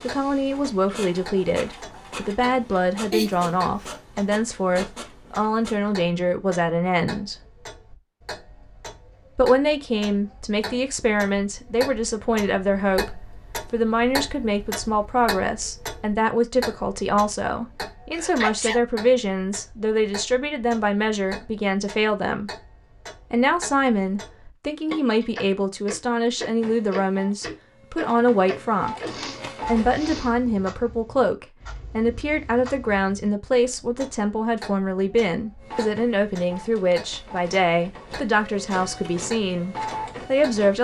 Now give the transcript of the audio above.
The colony was woefully depleted, but the bad blood had been drawn off, and thenceforth all internal danger was at an end. But when they came to make the experiment, they were disappointed of their hope, for the miners could make but small progress, and that with difficulty also, insomuch that their provisions, though they distributed them by measure, began to fail them. And now Simon, thinking he might be able to astonish and elude the Romans, put on a white frock, and buttoned upon him a purple cloak, and appeared out of the ground in the place where the temple had formerly been, as at an opening through which, by day, the doctor's house could be seen. They observed